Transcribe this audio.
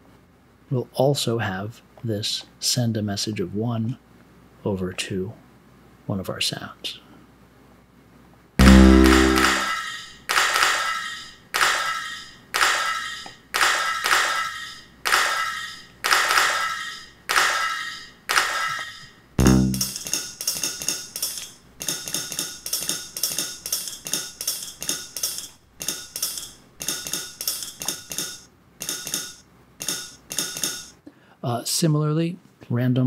we'll also have this send a message of 1 over to one of our sounds. Similarly, random